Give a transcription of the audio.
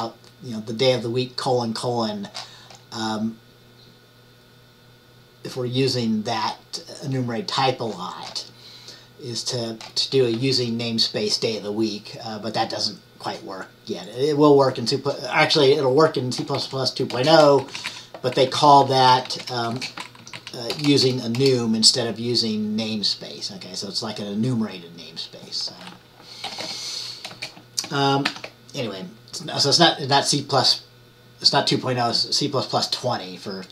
the day of the week, : if we're using that enumerated type a lot, is to do a using namespace day of the week, but that doesn't quite work yet. It will work in actually it'll work in C++ 2.0, but they call that using enum instead of using namespace. Okay, so it's like an enumerated namespace. Anyway, so it's not C++. It's not 2.0. It's C++ 20 for